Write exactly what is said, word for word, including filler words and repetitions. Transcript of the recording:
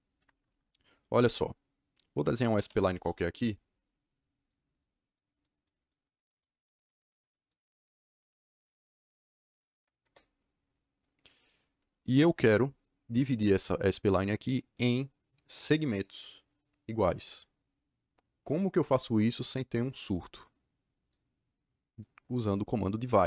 Olha só. Vou desenhar um spline qualquer aqui. E eu quero dividir essa spline aqui em segmentos iguais. Como que eu faço isso sem ter um surto? Usando o comando divide.